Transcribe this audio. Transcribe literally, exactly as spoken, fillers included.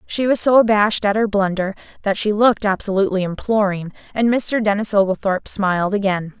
She was so abashed at her blunder that she looked absolutely imploring, and Mister Dennis Oglethorpe smiled again.